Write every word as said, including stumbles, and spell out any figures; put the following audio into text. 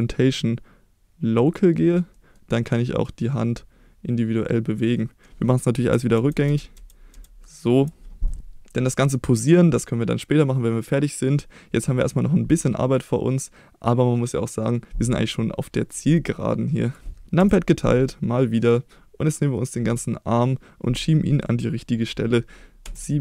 Orientation Local gehe, dann kann ich auch die Hand individuell bewegen. Wir machen es natürlich alles wieder rückgängig. So. Denn das ganze Posieren, das können wir dann später machen, wenn wir fertig sind. Jetzt haben wir erstmal noch ein bisschen Arbeit vor uns, aber man muss ja auch sagen, wir sind eigentlich schon auf der Zielgeraden hier. Numpad geteilt, mal wieder. Und jetzt nehmen wir uns den ganzen Arm und schieben ihn an die richtige Stelle. sieben